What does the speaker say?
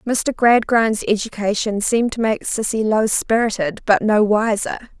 Mr. Gradgrind's education seemed to make Sissy low-spirited but no wiser.